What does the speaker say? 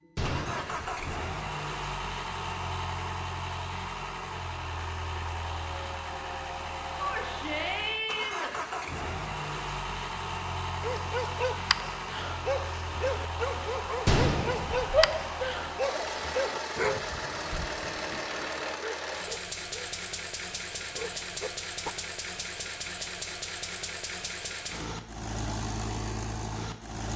(no speech)